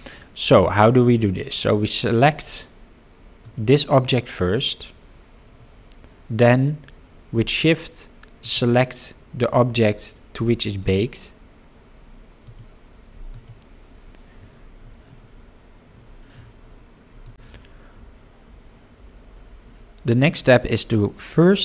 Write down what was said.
So how do we do this? So we select this object first, then with Shift select the object to which is baked, the next step is to first